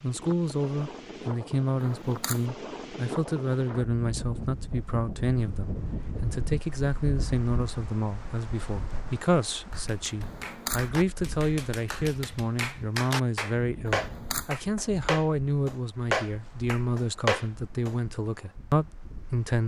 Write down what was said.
When school was over, and they came out and spoke to me, I felt it rather good in myself not to be proud to any of them, and to take exactly the same notice of them all as before. "Because," said she, "I grieve to tell you that I hear this morning your mamma is very ill." I can't say how I knew it was my dear mother's coffin that they went to look at. Not intend